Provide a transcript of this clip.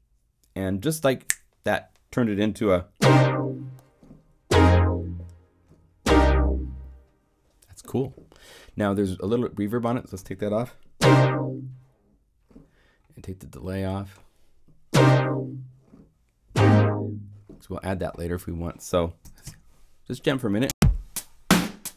And just like that, turned it into a... That's cool. Now there's a little reverb on it, so let's take that off. And take the delay off. So we'll add that later if we want. So just jam for a minute.